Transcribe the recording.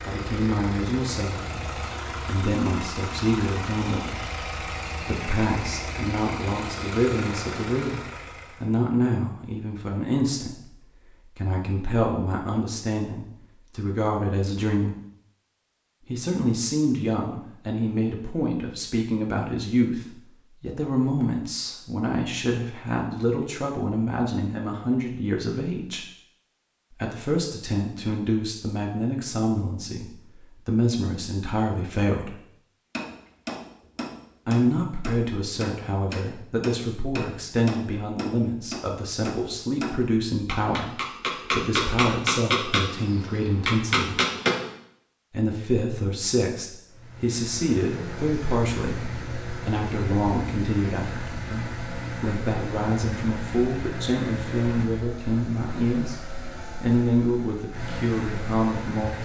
Fighting my yourself, and get my steps eagerly followed, but passed and not lost the vividness of the reader. And not now, even for an instant, can I compel my understanding to regard it as a dream. He certainly seemed young, and he made a point of speaking about his youth, yet there were moments when I should have had little trouble in imagining him 100 years of age. At the first attempt to induce the magnetic somnolency, the mesmerist entirely failed. I am not prepared to assert, however, that this rapport extended beyond the limits of the simple sleep-producing power, but this power itself had attained great intensity. In the 5th or 6th, he seceded very partially, and after a long continued effort, like that rising from a full but gently flowing river, came to my ears, and it mingled with the peculiar hum of multitudes